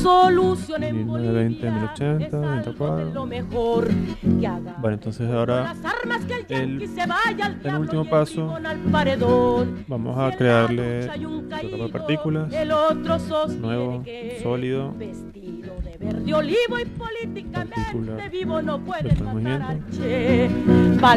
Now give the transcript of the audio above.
Solución en 1920, 1080, 24. Vale, entonces ahora el último paso, vamos a crearle capa de partículas, nuevo, sólido, partícula, vector movimiento.